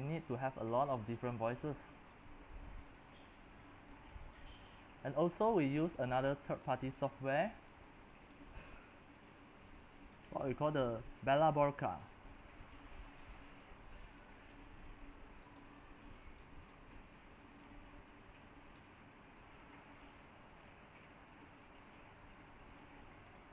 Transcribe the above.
You need to have a lot of different voices. And also we use another third-party software, what we call the Bellaborka.